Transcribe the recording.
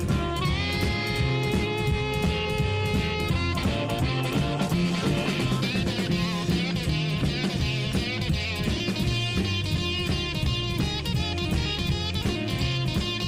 (no speech)